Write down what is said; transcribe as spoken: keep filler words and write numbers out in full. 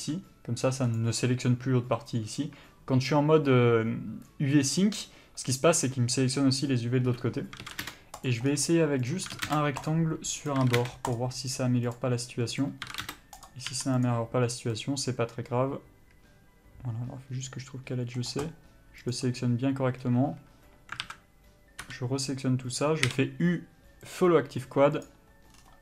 ici. Comme ça, ça ne sélectionne plus l'autre partie ici. Quand je suis en mode euh, U V Sync, ce qui se passe, c'est qu'il me sélectionne aussi les U V de l'autre côté. Et je vais essayer avec juste un rectangle sur un bord pour voir si ça améliore pas la situation. Et si ça n'améliore pas la situation, c'est pas très grave. Voilà, alors il faut juste que je trouve quel edge je sais. Je le sélectionne bien correctement. Je resélectionne tout ça. Je fais U Follow Active Quad.